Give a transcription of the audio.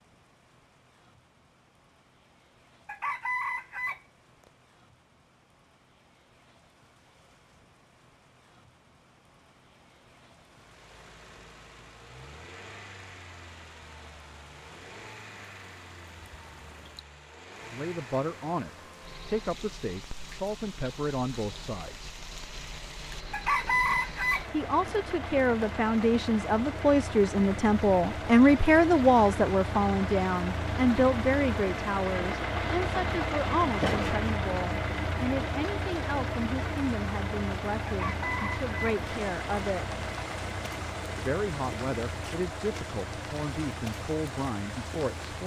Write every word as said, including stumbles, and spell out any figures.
Lay the butter on it. Take up the steak, salt and pepper it on both sides. He also took care of the foundations of the cloisters in the temple, and repaired the walls that were fallen down, and built very great towers, and such as were almost impregnable. And if anything else in his kingdom had been neglected, he took great care of it. Very hot weather, it is difficult to corn beef in cold brine before it spoils.